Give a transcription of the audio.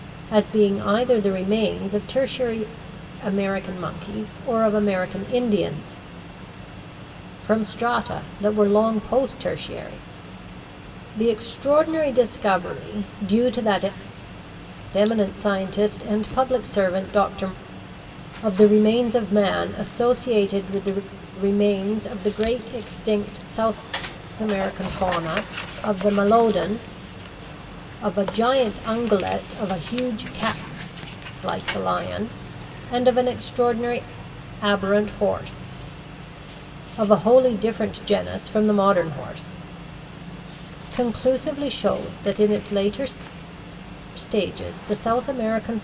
as being either the remains of Tertiary American monkeys or of American Indians from strata that were long post-Tertiary. The extraordinary discovery, due to that eminent scientist and public servant, Dr. of the remains of man associated with the remains of the great extinct South American fauna, of the Megalodon, of a giant ungulate, of a huge cat like the lion, and of an extraordinary aberrant horse, of a wholly different genus from the modern horse, conclusively shows that in its later stages the South American